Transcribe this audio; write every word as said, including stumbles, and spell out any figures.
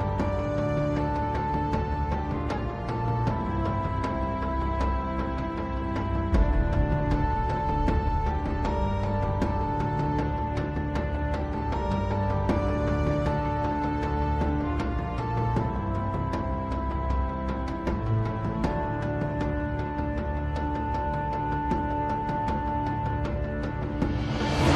(no speech)